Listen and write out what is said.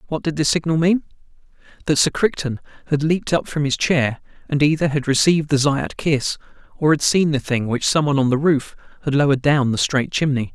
What did this signal mean? That Sir Crichton had leaped up from his chair and either had received the Zayat kiss or had seen the thing which someone on the roof had lowered down the straight chimney.